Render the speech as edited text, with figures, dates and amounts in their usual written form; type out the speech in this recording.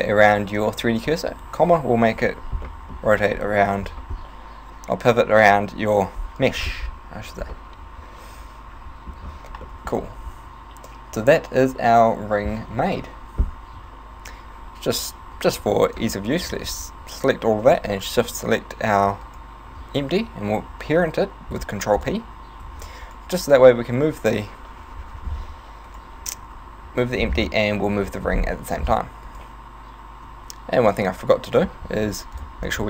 around your 3D cursor. Comma will make it rotate around, or pivot around your mesh, I should say. Cool. So that is our ring made. Just for ease of use, let's select all of that and shift select our empty, and we'll parent it with Control P. Just so that way we can move the empty and we'll move the ring at the same time. And one thing I forgot to do is make sure